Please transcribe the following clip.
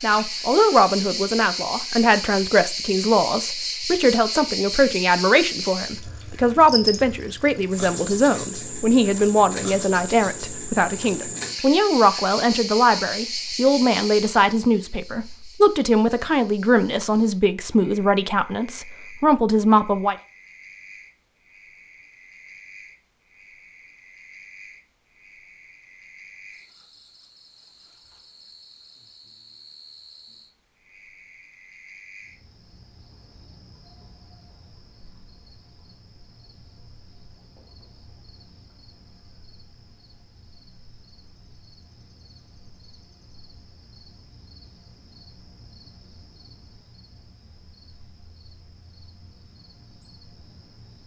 Now, although Robin Hood was an outlaw and had transgressed the king's laws, Richard held something approaching admiration for him, because Robin's adventures greatly resembled his own, when he had been wandering as a knight-errant, without a kingdom. When young Rockwell entered the library, the old man laid aside his newspaper, looked at him with a kindly grimness on his big, smooth, ruddy countenance, rumpled his mop of white